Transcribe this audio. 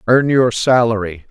Earn your salary.